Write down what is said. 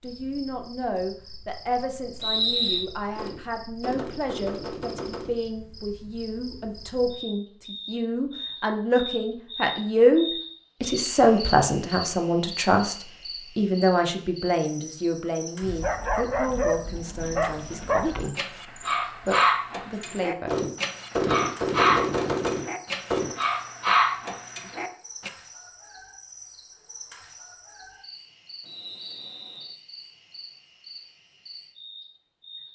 Do you not know that ever since I knew you, I have had no pleasure but in being with you and talking to you and looking at you? It is so pleasant to have someone to trust, even though I should be blamed as you are blaming me. But Paul Wolkenstein drank his coffee, but with flavour.